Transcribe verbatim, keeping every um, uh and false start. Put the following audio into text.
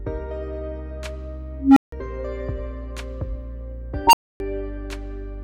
(no speech)